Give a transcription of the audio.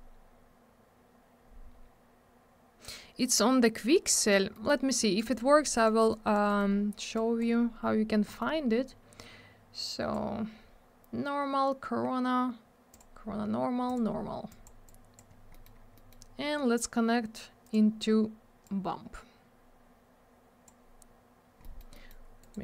It's on the Quixel. Let me see if it works. I will show you how you can find it. So normal, Corona, normal, normal, and let's connect into bump.